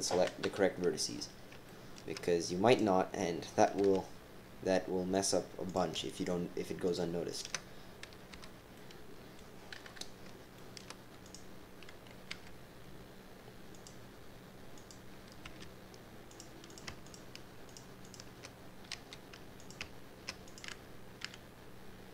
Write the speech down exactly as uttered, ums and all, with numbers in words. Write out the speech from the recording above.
select the correct vertices, because you might not, and that will that will mess up a bunch if you don't if it goes unnoticed.